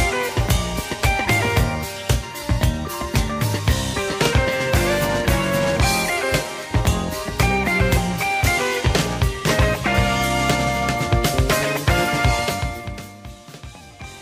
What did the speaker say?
(no speech)